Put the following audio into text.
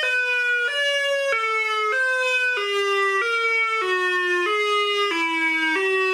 (no speech)